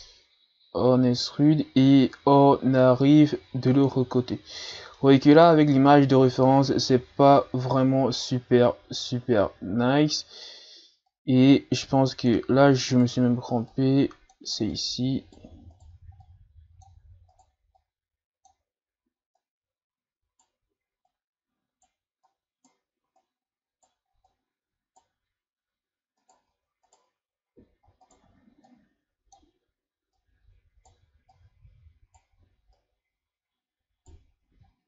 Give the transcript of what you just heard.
Ornesrud et on arrive de l'autre côté. Vous voyez que là avec l'image de référence c'est pas vraiment super nice, et je pense que là je me suis même trompé, c'est ici.